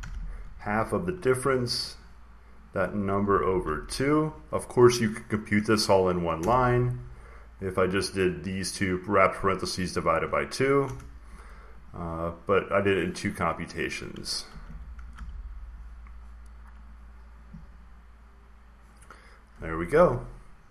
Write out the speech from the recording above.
half of the difference, that number over 2. Of course, you could compute this all in one line. If I just did these two wrapped parentheses divided by 2, but I did it in 2 computations. There we go.